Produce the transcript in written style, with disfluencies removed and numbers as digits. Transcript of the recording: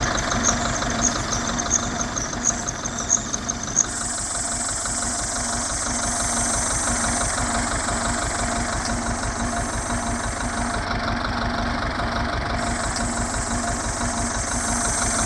(no speech)